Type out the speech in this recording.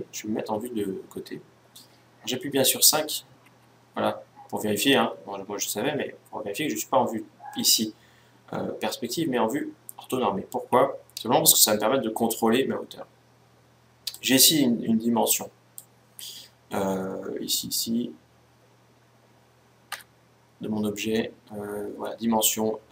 Je vais me mettre en vue de côté. J'appuie bien sur 5, voilà, pour vérifier, hein. Bon, moi je savais, mais pour vérifier que je ne suis pas en vue ici perspective, mais en vue orthonormée. Pourquoi? Simplement parce que ça va me permettre de contrôler ma hauteur. J'ai ici une dimension. Ici, de mon objet, voilà, dimension